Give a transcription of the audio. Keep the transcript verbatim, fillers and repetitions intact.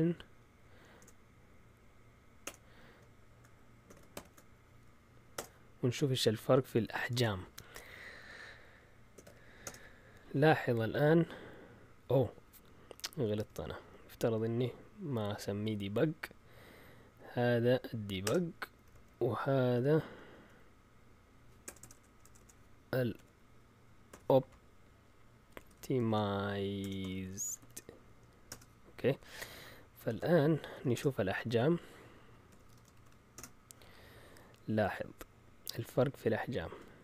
ونشوف ايش الفرق في الأحجام. لاحظ الآن، أوه غلطت أنا، افترض إني ما أسميه ديبج. هذا الديبج وهذا الأوبتيمايزد. أوكي، فالآن نشوف الأحجام. لاحظ الفرق في الأحجام.